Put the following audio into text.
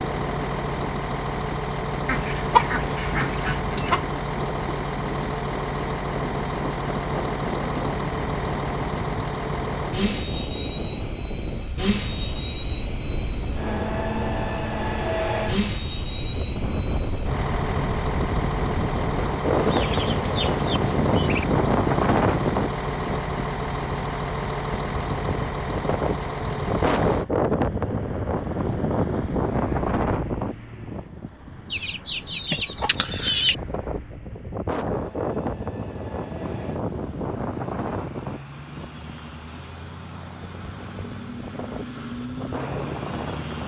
(no speech)